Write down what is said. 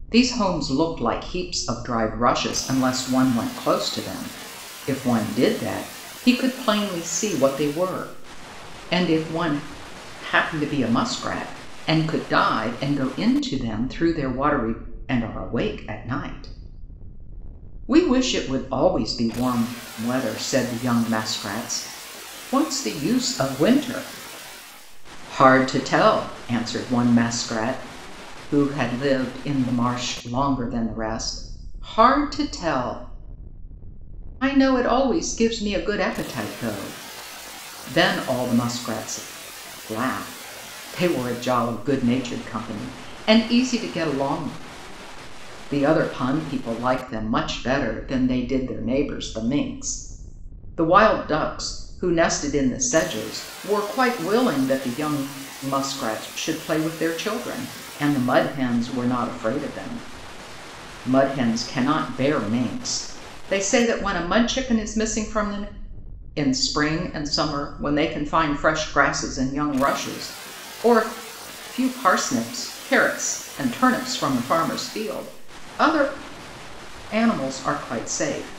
These homes looked like heaps of dried rushes unless one went close to them. If one did that, he could plainly see what they were. And if one happened to be a muskrat and could dive and go into them through their watery and are awake at night. "We wish it would always be warm weather," said the young muskrats. "What's the use of winter?" "Hard to tell," answered one muskrat, who had lived in the marsh longer than the rest. "Hard to tell. I know it always gives me a good appetite, though." Then all the muskrats laughed. They were a jolly, good-natured company, and easy to get along with. The other pond people liked them much better than they did their neighbors, the minks. The wild ducks, who nested in the sedges, were quite willing that the young muskrats should play with their children, and the mud hens were not afraid of them. Mud hens cannot bear minks. They say that when a mud chicken is missing from them in spring and summer, when they can find fresh grasses and young rushes, or a few parsnips, carrots, and turnips from the farmer's field, other animals are quite safe.